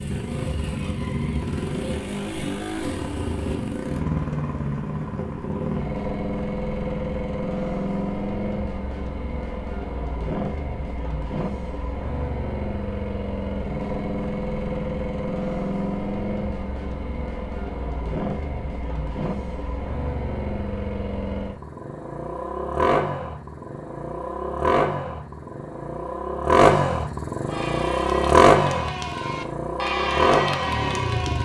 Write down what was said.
(no speech)